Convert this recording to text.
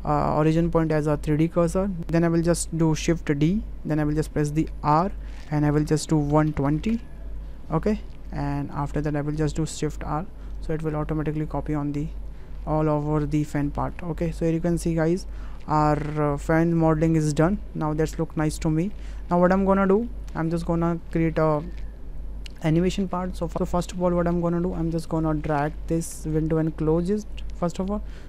origin point as a 3D cursor. Then I will just do Shift D, then I will just press the R and I will just do 120. Okay, and after that I will just do Shift R, so it will automatically copy on the all over the fan part. Okay, so here you can see guys, our fan modeling is done. Now that's look nice to me. Now what I'm gonna do, I'm just gonna create a animation part. So first of all, what I'm gonna do, I'm just gonna drag this window and close it first of all.